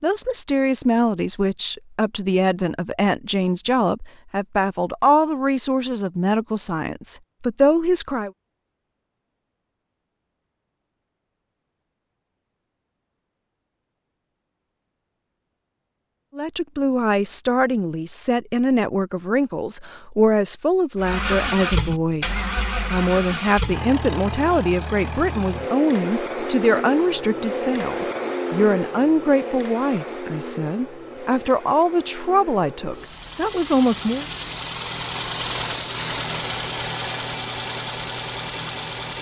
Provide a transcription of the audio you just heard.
Those mysterious maladies which, up to the advent of Aunt Jane's Jalap, have baffled all the resources of medical science. But though his cry electric blue eyes startlingly set in a network of wrinkles were as full of laughter as a boy's, while more than half the infant mortality of Great Britain was owing to their unrestricted sale. "You're an ungrateful wife," I said. "After all the trouble I took, that was almost more."